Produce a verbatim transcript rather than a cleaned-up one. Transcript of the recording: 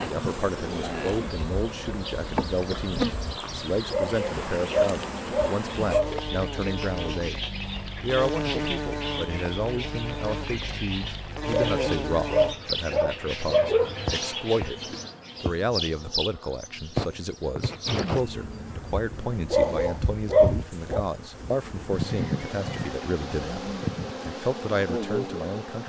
The upper part of him was clothed in an old shooting jacket of velveteen. His legs presented a pair of trousers, once black, now turning brown with age. We are a wonderful people, but it has always been our fate to, we do not say rob, but have it after a pause, exploited. The reality of the political action, such as it was, seemed closer, and acquired poignancy by Antonia's belief in the cause, far from foreseeing the catastrophe that really did happen. I felt that I had returned to my own country.